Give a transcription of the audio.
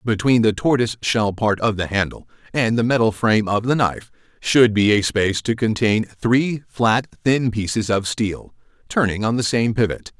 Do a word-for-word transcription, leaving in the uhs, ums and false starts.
Between the tortoise shell part of the handle and the metal frame of the knife should be a space to contain three flat, thin pieces of steel, turning on the same pivot.